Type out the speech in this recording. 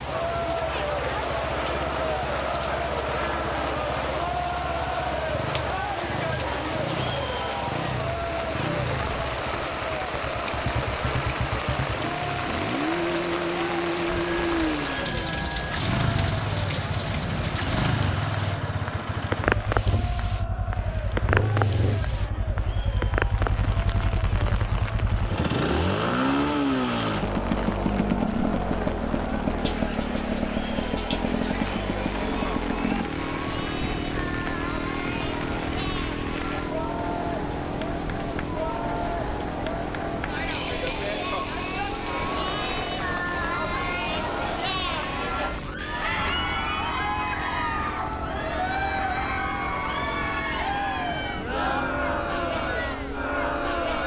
(no speech)